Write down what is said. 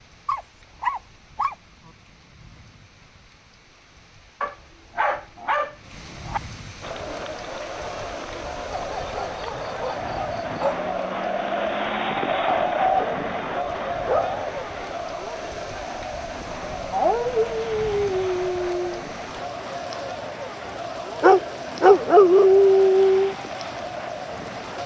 (no speech)